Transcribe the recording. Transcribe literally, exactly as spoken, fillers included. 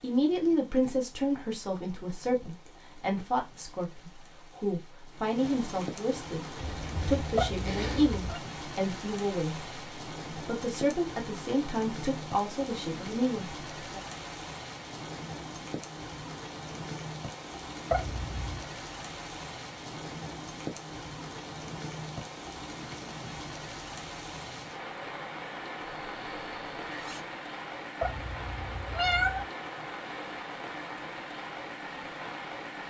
Immediately the princess turned herself into a serpent, and fought the scorpion, who, finding himself worsted, took the shape of an eagle, and flew away; but the serpent at the same time took also the shape of an eagle.